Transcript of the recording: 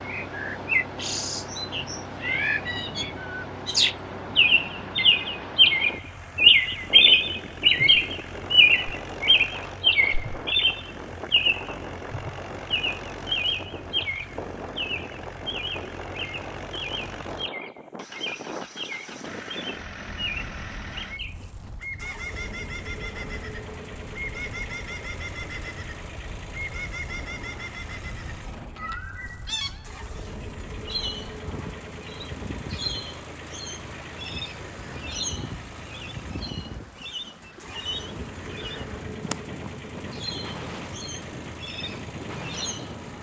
(no speech)